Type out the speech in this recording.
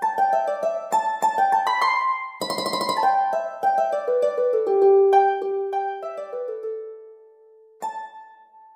(no speech)